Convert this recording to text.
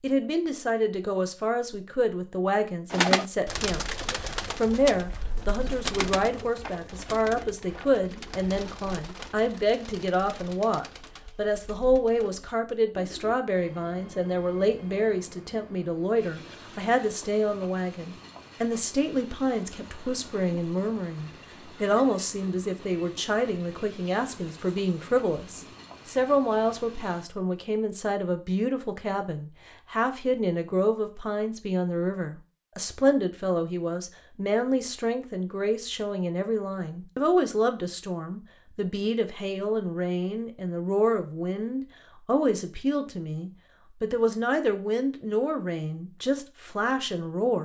It had been decided to go as far as we could with the wagons and then set camp. From there the hunters would ride horseback as far up as they could and then climb. I begged to get off and walk, but as the whole way was carpeted by strawberry vines and there were late berries to tempt me to loiter, I had to stay on the wagon. And the stately pines kept whispering and murmuring. It almost seemed as if they were chiding the quaking aspens for being frivolous. Several miles were passed when we came in sight of a beautiful cabin, half hidden in a grove of pines beyond the river. A splendid fellow he was, manly strength and grace showing in every line. I've always loved a storm. The beat of hail and rain and the roar of wind always appealed to me, but there was neither wind nor rain, just flash and roar.